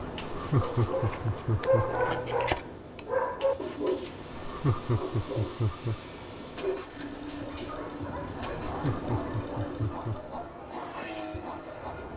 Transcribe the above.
(no speech)